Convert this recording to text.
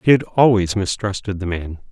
He had always mistrusted the man.